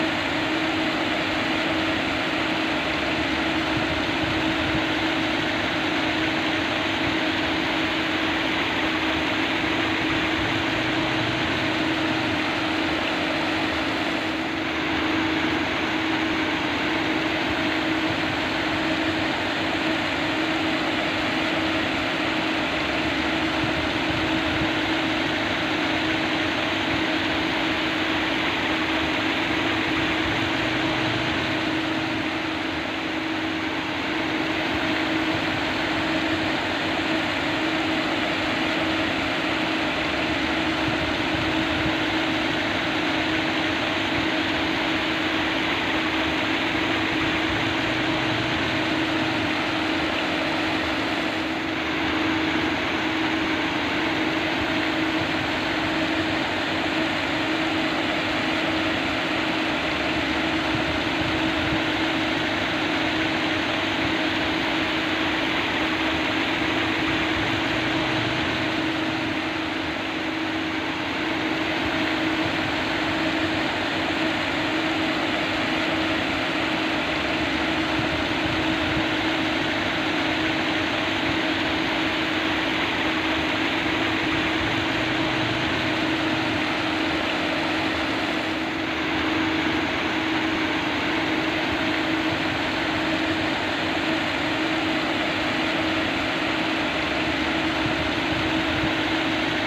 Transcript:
(no speech)